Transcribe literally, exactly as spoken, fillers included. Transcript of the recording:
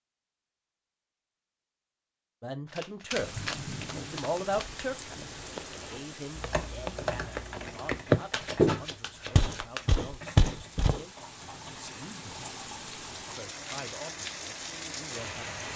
Man cutting turf. Told him all about turf cutting. Gave him dead rabbit. Bought lots of wondrous stories about long swords to him. Excuse me, Father. Bert tried awfully hard. He knew what had happened.